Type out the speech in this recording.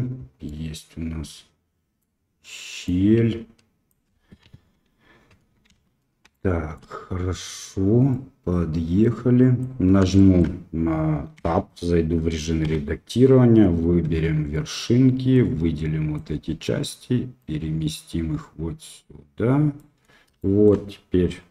Есть у нас щель. Так, хорошо. Подъехали. Нажму на Tab, зайду в режим редактирования, выберем вершинки, выделим вот эти части, переместим их вот сюда. Вот теперь